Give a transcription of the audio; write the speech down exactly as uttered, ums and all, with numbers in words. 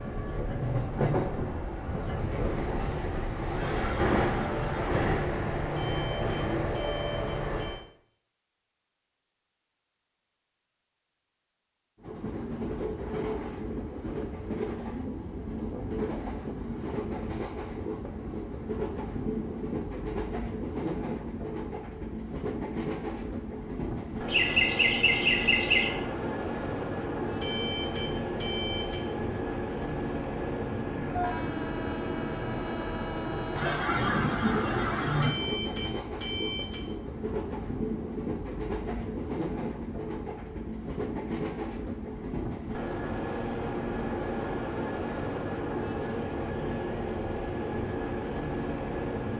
(no speech)